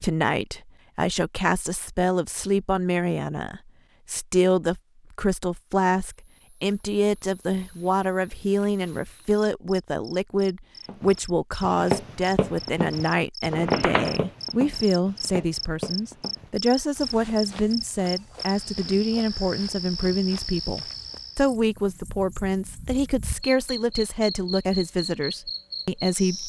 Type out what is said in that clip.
Tonight, I shall cast a spell of sleep on Mariana, steal the crystal flask, empty it of the water of healing, and refill it with a liquid which will cause death within a night and a day. We feel, say these persons, the justice of what has been said as to the duty and importance of improving these people. So weak was the poor prince that he could scarcely lift his head to look at his visitors, as he